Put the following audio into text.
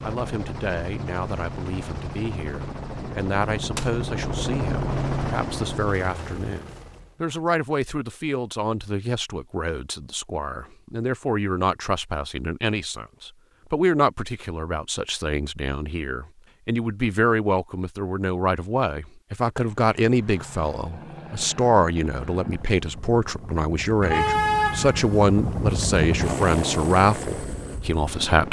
I love him today, now that I believe him to be here, and that I suppose I shall see him, perhaps this very afternoon. There's a right-of-way through the fields onto the Yestwick road, said the squire, and therefore you are not trespassing in any sense. But we are not particular about such things down here, and you would be very welcome if there were no right-of-way. If I could have got any big fellow, a star, you know, to let me paint his portrait when I was your age, such a one, let us say, as your friend Sir Raffle, came off his hat